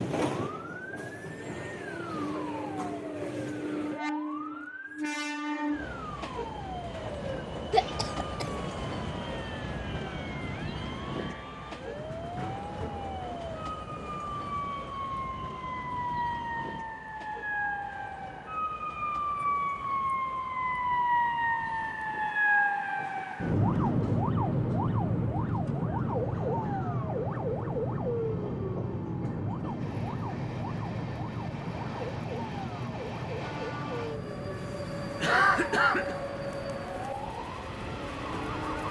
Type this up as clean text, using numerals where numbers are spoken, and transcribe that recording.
(no speech)